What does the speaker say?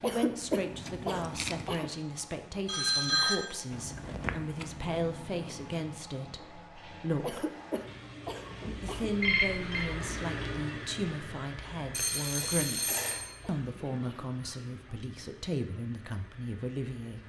He went straight to the glass separating the spectators from the corpses, and with his pale face against it, looked. The thin, bony and slightly tumefied head wore a grimace. On the former commissary of police at table in the company of Olivier.